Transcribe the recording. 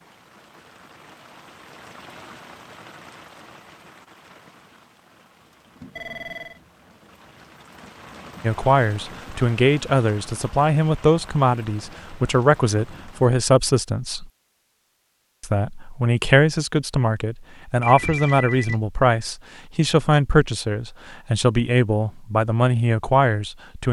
He acquires to engage others to supply him with those commodities which are requisite for his subsistence. That, when he carries his goods to market, and offers them at a reasonable price, he shall find purchasers, and shall be able, by the money he acquires, to